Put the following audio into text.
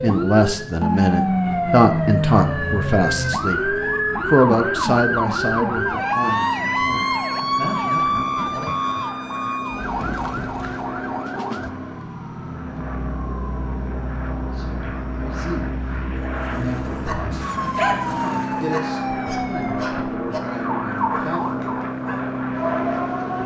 In less than a minute, Dot and Tot were fast asleep, curled up side by side with their arms entwined.